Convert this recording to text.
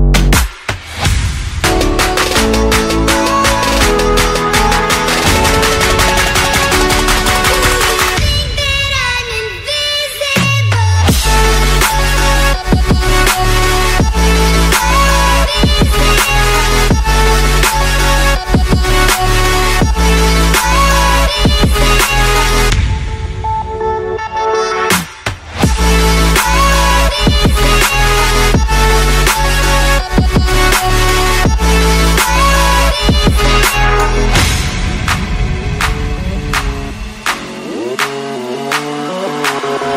(no speech)